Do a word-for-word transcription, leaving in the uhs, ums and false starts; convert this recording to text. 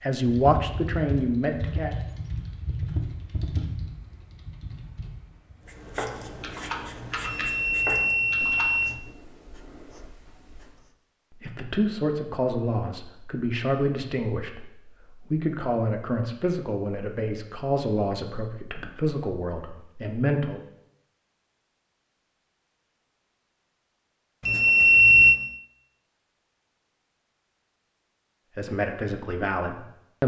As you watched the train you meant to catch. If the two sorts of causal laws could be sharply distinguished, we could call an occurrence physical when it obeys causal laws appropriate to the physical world, and mental as metaphysically valid.